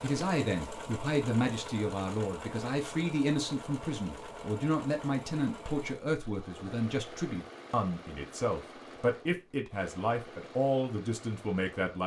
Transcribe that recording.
It is I, then, who hide the majesty of our Lord, because I free the innocent from prison, or do not let my tenant torture earth-workers with unjust tribute. None in itself, but if it has life at all, the distance will make that life